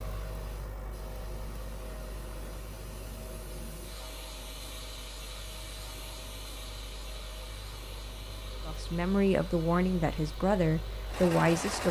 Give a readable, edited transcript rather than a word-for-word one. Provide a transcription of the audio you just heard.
Memory of the warning that his brother, the wisest